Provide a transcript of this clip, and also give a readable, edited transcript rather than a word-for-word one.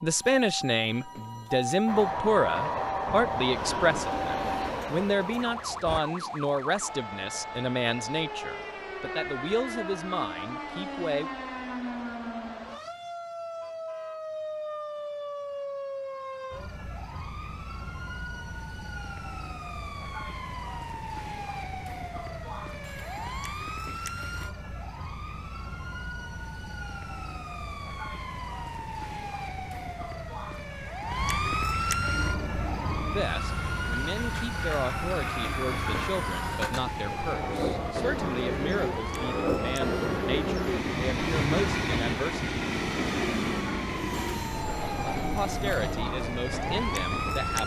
The Spanish name, Desenvoltura, partly expresseth them, when there be not stones nor restiveness in a man's nature, but that the wheels of his mind keep way. Best, when men keep their authority towards the children, but not their purse. Certainly, if miracles be the command of nature, they appear most in adversity. Posterity is most in them that have